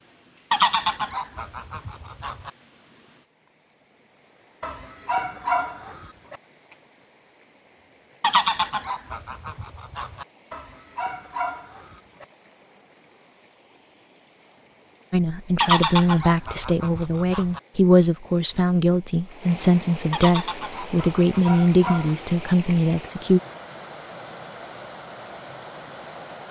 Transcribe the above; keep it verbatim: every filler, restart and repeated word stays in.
And tried to bring her back to stay over the wedding. He was of course found guilty and sentenced of death, with a great many indignities to accompany the execution.